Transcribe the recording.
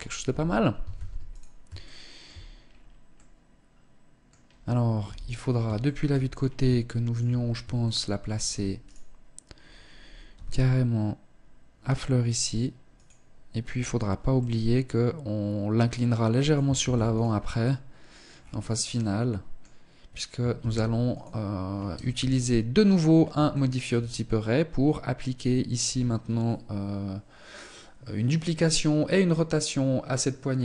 quelque chose de pas mal. Alors, il faudra, depuis la vue de côté, que nous venions, je pense, la placer carrément à fleur ici. Et puis, il faudra pas oublier qu'on l'inclinera légèrement sur l'avant après, en phase finale, puisque nous allons utiliser de nouveau un modifieur de type array pour appliquer ici maintenant une duplication et une rotation à cette poignée